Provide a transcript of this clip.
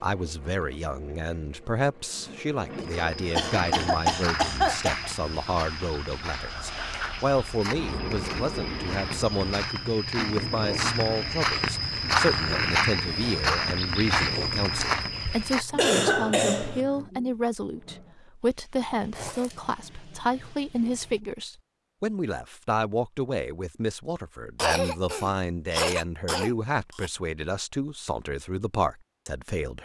I was very young, and perhaps she liked the idea of guiding my virgin steps on the hard road of letters, while for me it was pleasant to have someone I could go to with my small troubles, certain of an attentive ear and reasonable counsel. And so Cyrus found him pale and irresolute, with the hand still clasped tightly in his fingers. When we left, I walked away with Miss Waterford, and the fine day and her new hat persuaded us to saunter through the park. Had failed